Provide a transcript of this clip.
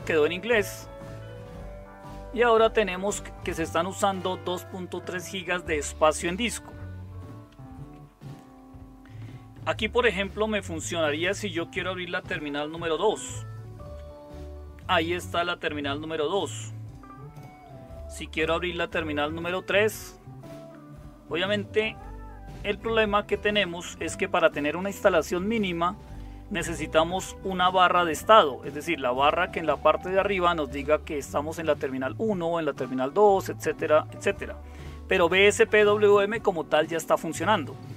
quedó en inglés. Y ahora tenemos que se están usando 2.3 GB de espacio en disco. Aquí por ejemplo me funcionaría si yo quiero abrir la terminal número 2. Ahí está la terminal número 2. Si quiero abrir la terminal número 3, obviamente el problema que tenemos es que para tener una instalación mínima necesitamos una barra de estado, es decir, la barra que en la parte de arriba nos diga que estamos en la terminal 1, en la terminal 2, etcétera, etcétera. Pero BSPWM como tal ya está funcionando.